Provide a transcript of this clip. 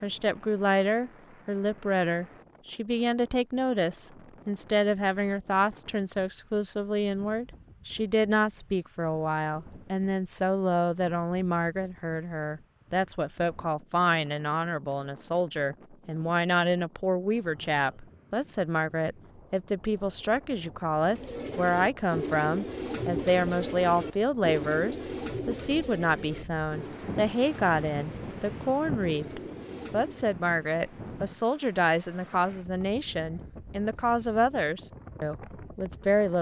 Her step grew lighter, her lip redder. She began to take notice, instead of having her thoughts turn so exclusively inward. She did not speak for a while, and then so low that only Margaret heard her. "That's what folk call fine and honourable in a soldier, and why not in a poor weaver chap?" "But," said Margaret, "if the people struck, as you call it, where I come from, as they are mostly all field labourers, the seed would not be sown, the hay got in, the corn reaped." "But," said Margaret, "a soldier dies in the cause of the nation, in the cause of others." With very little